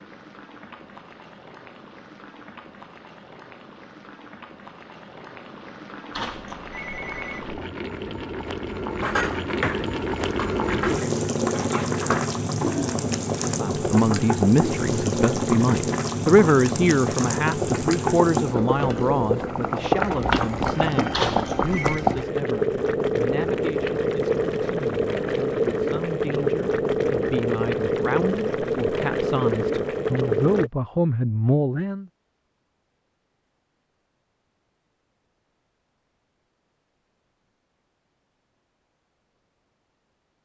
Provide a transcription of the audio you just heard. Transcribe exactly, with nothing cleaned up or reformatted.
Among these mysteries as best we might. The river is here from a half to three quarters of a mile broad, but the shallows and snags are as numerous as ever, and navigation is continually in some danger of being either drowned or capsized. Although Pahom had more land,